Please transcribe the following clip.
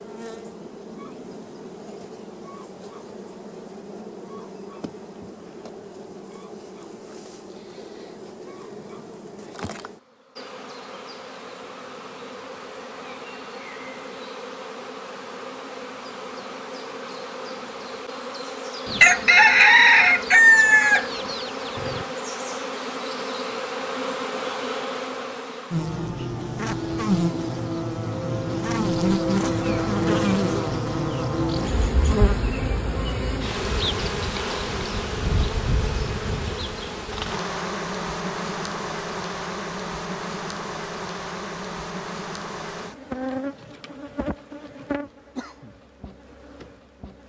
(no speech)